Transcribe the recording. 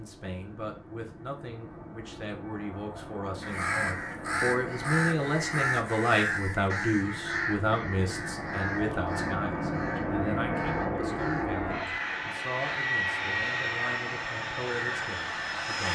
in Spain, but with nothing which that word evokes for us anymore, for it was merely a lessening of the light without dews, without mists, and without skies. And then I came up the Stone Valley and saw against the land and line of the pampa its hill.